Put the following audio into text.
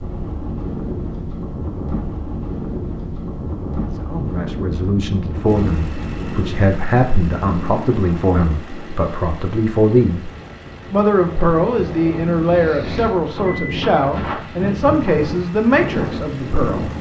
His own rash resolution before them, which had happened unprofitably for him, but profitably for thee. Mother of pearl is the inner layer of several sorts of shell, and in some cases the matrix of the pearl.